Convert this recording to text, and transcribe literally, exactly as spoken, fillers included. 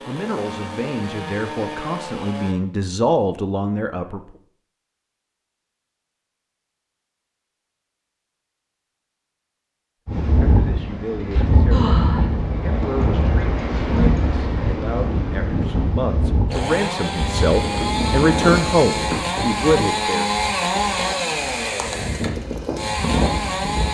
The minerals of veins are therefore constantly being dissolved along their upper After this humiliating ceremony, the emperor was treated with kindness and allowed him after some months to ransom himself and return home to be good with their